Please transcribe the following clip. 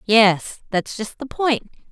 Yes, that's just the point.